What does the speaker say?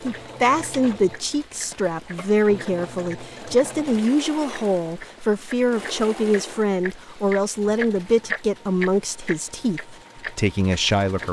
Fasten the cheek strap very carefully, just in the usual hole, for fear of choking his friend or else letting the bit get amongst his teeth. Taking a shy look